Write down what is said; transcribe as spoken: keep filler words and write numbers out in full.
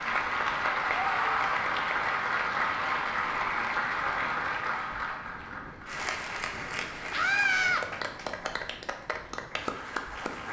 (no speech)